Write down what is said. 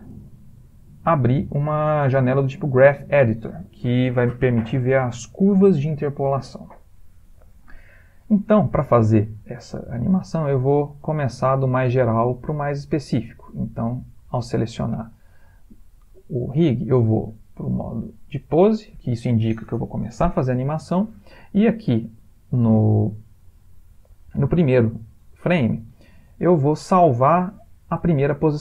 abrir uma janela do tipo Graph Editor, que vai me permitir ver as curvas de interpolação. Então, para fazer essa animação, eu vou começar do mais geral para o mais específico. Então, ao selecionar o rig, eu vou para o modo de pose, que isso indica que eu vou começar a fazer a animação. E aqui, no primeiro frame, eu vou salvar a primeira posição.